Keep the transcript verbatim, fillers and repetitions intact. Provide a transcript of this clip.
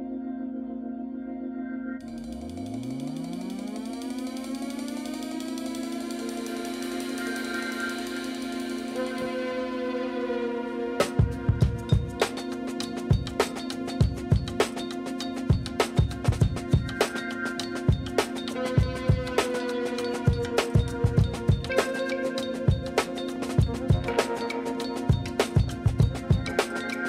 (no speech)